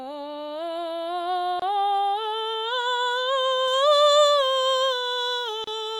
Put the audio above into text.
(no speech)